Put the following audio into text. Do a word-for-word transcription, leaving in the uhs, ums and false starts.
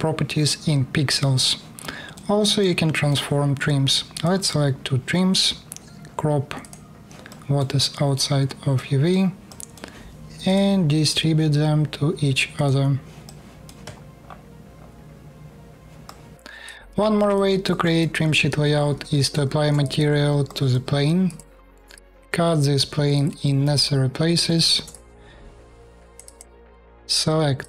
properties in pixels. Also you can transform trims. Let's select two trims, crop what is outside of U V and distribute them to each other. One more way to create trim sheet layout is to apply material to the plane. Cut this plane in necessary places. Select